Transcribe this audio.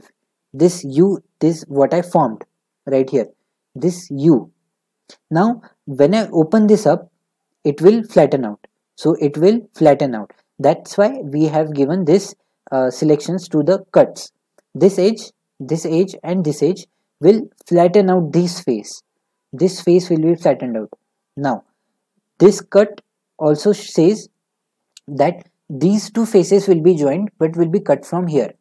this what I formed right here, this U. Now when I open this up, it will flatten out. So it will flatten out. That's why we have given this selections to the cuts. This edge and this edge will flatten out this face. This face will be flattened out. Now this cut also says that these two faces will be joined but will be cut from here.